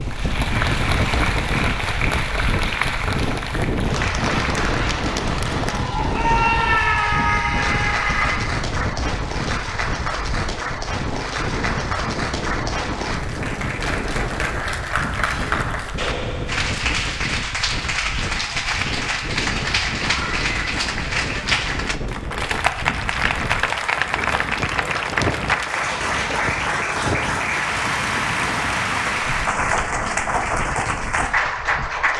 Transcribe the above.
(no speech)